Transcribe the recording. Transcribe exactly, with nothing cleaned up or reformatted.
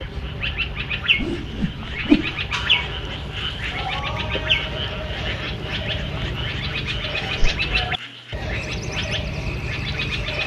(no speech)